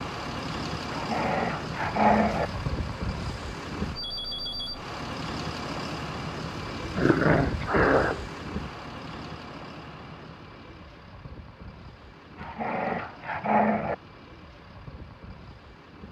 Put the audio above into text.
(no speech)